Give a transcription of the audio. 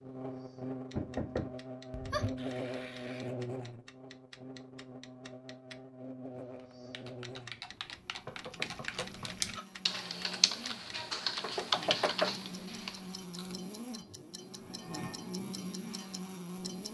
(no speech)